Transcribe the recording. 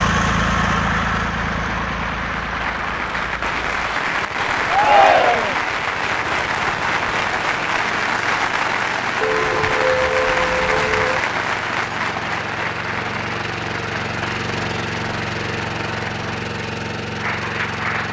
(no speech)